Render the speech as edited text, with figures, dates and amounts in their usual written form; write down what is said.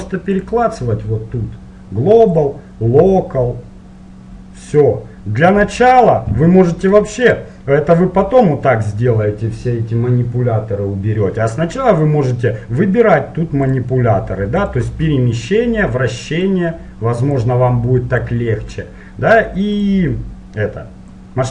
просто переклацывать вот тут. Global, Local. Все. Для начала вы можете вообще, это вы потом вот так сделаете, все эти манипуляторы уберете. А сначала вы можете выбирать тут манипуляторы, да, то есть перемещение, вращение, возможно, вам будет так легче, да, и это.